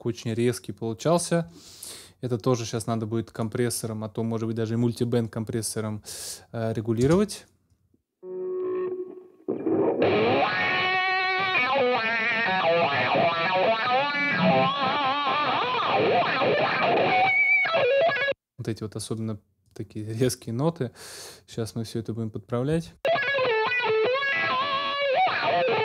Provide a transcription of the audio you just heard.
очень резкий получался. Это тоже сейчас надо будет компрессором, а то, может быть, даже и мультибенд компрессором регулировать. Вот эти вот особенно такие резкие ноты. Сейчас мы все это будем подправлять.